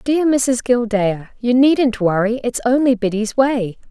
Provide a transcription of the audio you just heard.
Dear Mrs. Gildea, you needn't worry, it's only Biddy's way.